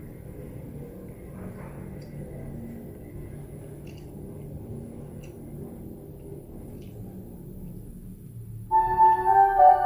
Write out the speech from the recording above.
(no speech)